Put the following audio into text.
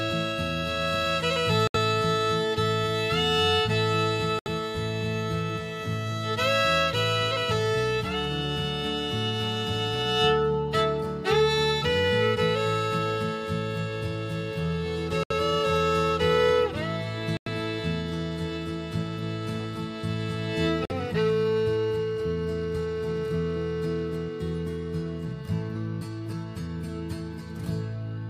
(no speech)